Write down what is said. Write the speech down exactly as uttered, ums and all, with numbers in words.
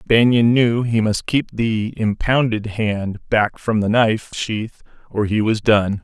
Banyan knew he must keep the impounded hand back from the knife sheath, or he was done.